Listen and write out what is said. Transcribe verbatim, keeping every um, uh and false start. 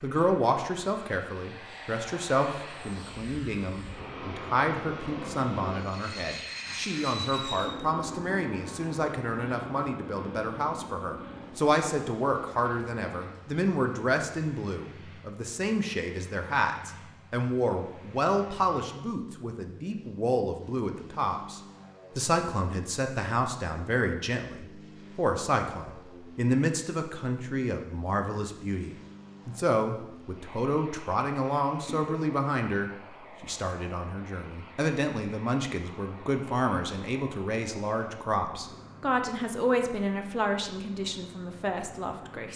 The girl washed herself carefully, dressed herself in the clean gingham, and tied her pink sunbonnet on her head. She, on her part, promised to marry me as soon as I could earn enough money to build a better house for her. So I set to work harder than ever. The men were dressed in blue, of the same shade as their hats, and wore well-polished boots with a deep roll of blue at the tops. The cyclone had set the house down very gently, for a cyclone, in the midst of a country of marvelous beauty. And so, with Toto trotting along soberly behind her, she started on her journey. Evidently, the Munchkins were good farmers and able to raise large crops. Garden has always been in a flourishing condition from the first, laughed Grace.